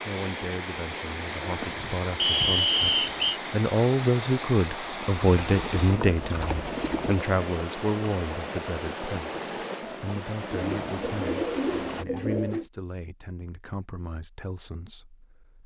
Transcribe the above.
No one dared to venture near the haunted spot after sunset, and all those who could avoided it in the daytime, and travelers were warned of the dreaded place, and the doctor nightly tended, and every minute's delay tending to compromise Tellson's.